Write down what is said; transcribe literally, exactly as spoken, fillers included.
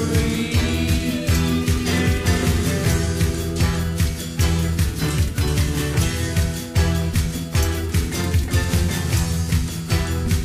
(no speech)